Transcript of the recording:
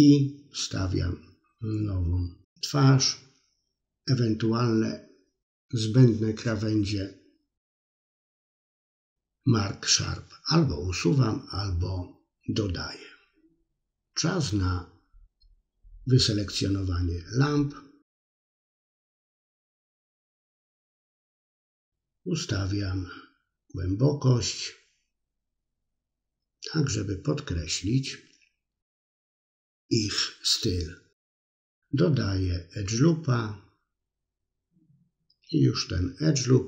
i wstawiam nową twarz, ewentualne zbędne krawędzie Mark Sharp albo usuwam, albo dodaję. Czas na wyselekcjonowanie lamp. Ustawiam głębokość, tak żeby podkreślić ich styl. Dodaję edge loopa i już ten edge loop